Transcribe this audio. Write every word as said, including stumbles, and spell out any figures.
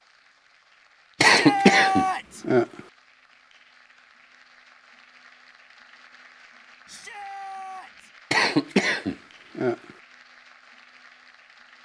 Ja. Ja.